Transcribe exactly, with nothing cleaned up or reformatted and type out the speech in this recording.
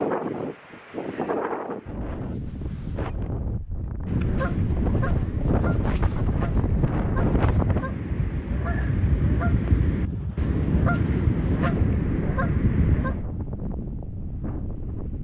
(no speech)